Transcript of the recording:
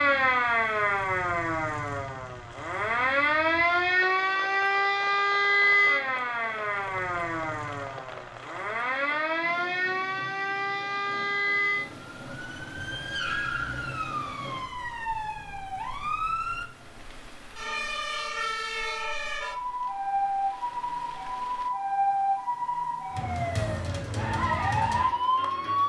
(no speech)